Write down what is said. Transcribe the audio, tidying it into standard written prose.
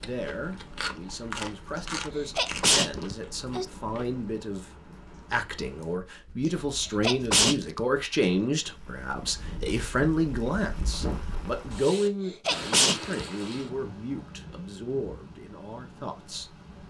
There, we sometimes pressed each other's hands at some fine bit of acting or beautiful strain of music, or exchanged, perhaps, a friendly glance. But going and returning, we were mute, absorbed in our thoughts.